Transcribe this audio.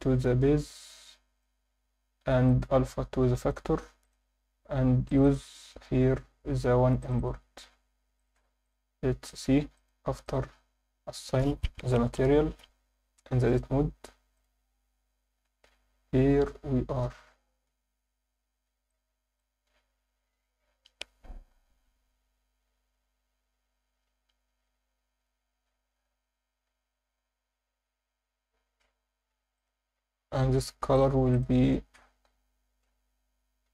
to the base and alpha to the factor, and use here the one import. Let's see. After assign the material in the edit mode, here we are. And this color will be